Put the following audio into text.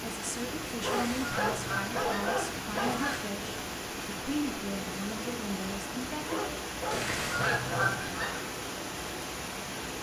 As a certain fisherwoman passed by the house frying her fish, the queen appeared at one of the windows and beckoned.